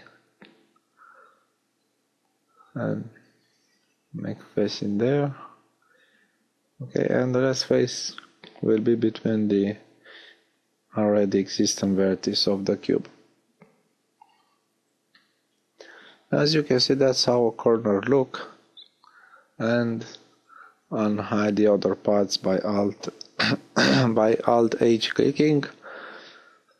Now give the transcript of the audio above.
and make a face in there. Okay, and the last face will be between the already existing vertex of the cube. As you can see, that's how a corner look, and unhide the other parts by Alt H clicking.